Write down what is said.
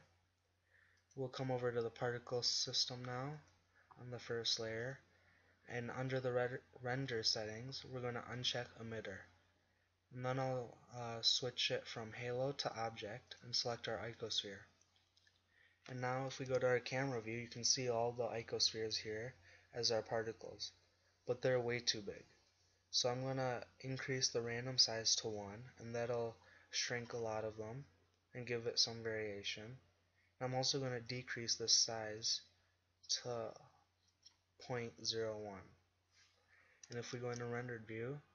We'll come over to the particle system now on the first layer, and under the render settings we're going to uncheck emitter, and then I'll switch it from halo to object and select our icosphere. And now if we go to our camera view, you can see all the icospheres here as our particles, but they're way too big. So I'm going to increase the random size to 1, and that'll shrink a lot of them and give it some variation. I'm also going to decrease the size to 0.01. And if we go into rendered view,